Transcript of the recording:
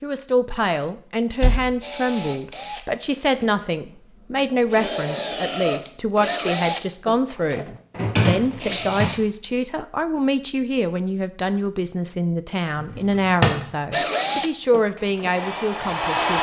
She was still pale, and her hands trembled, but she said nothing, made no reference, at least, to what she had just gone through. Then said Guy to his tutor, "I will meet you here when you have done your business in the town, in an hour or so." To be sure of being able to accomplish his